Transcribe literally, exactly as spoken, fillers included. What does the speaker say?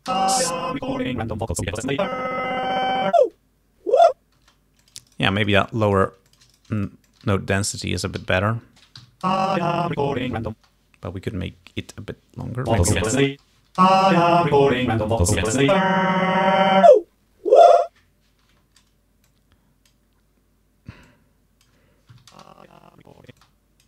Recording random vocals. Yeah, maybe that lower mm, note density is a bit better. Recording random. But we could make it a bit longer. Recording random vocals.